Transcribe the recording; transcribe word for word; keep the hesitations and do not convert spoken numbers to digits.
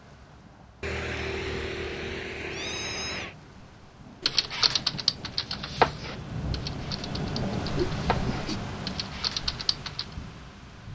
(no speech)